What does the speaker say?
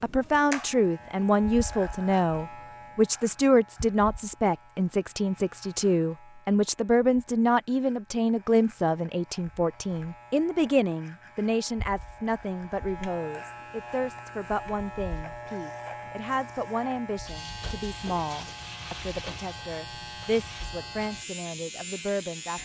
A profound truth, and one useful to know, which the Stuarts did not suspect in 1662, and which the Bourbons did not even obtain a glimpse of in 1814. In the beginning, the nation asks nothing but repose. It thirsts for but one thing, peace. It has but one ambition, to be small. After the Protector, this is what France demanded of the Bourbons after